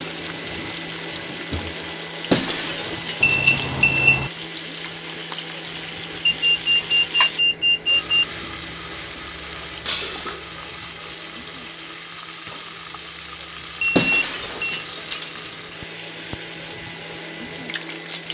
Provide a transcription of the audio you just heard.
(no speech)